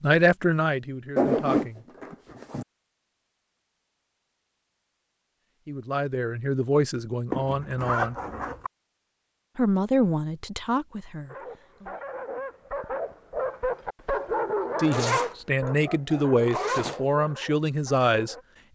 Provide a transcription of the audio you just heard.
Night after night he would hear them talking. He would lie there and hear the voices going on and on. Her mother wanted to talk with her. See him stand naked to the waist, his forearm shielding his eyes,